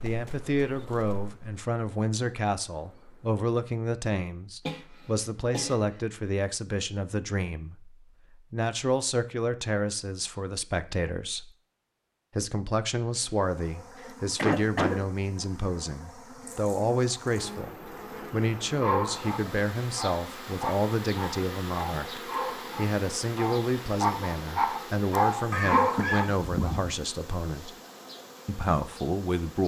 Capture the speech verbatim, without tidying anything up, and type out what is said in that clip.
The Amphitheatre Grove in front of Windsor Castle, overlooking the Thames, was the place selected for the exhibition of the Dream. Natural circular terraces for the spectators. His complexion was swarthy, his figure by no means imposing, though always graceful. When he chose, he could bear himself with all the dignity of a monarch. He had a singularly pleasant manner, and a word from him could win over the harshest opponent. Powerful with broad